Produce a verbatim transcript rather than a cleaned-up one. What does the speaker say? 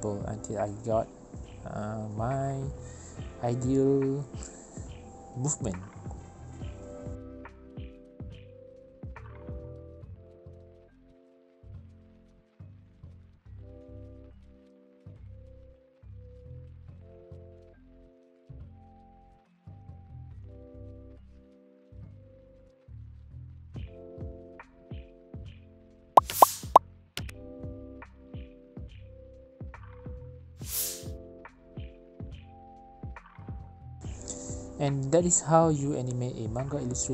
until I got uh, my ideal movement. And that is how you animate a manga illustration